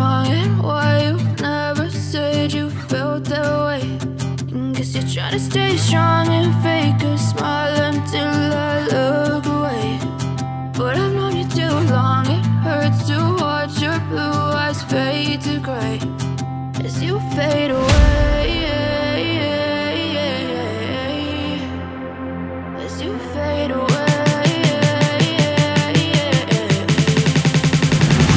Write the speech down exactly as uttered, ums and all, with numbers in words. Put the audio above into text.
Why you never said you felt that way? Guess you're trying to stay strong and fake a smile until I look away. But I've known you too long, it hurts to watch your blue eyes fade to grey as you fade away, as you fade away.